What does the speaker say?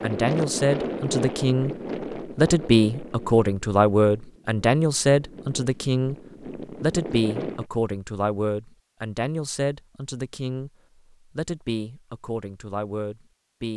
And Daniel said unto the king, Let it be according to thy word. And Daniel said unto the king, Let it be according to thy word. And Daniel said unto the king, Let it be according to thy word.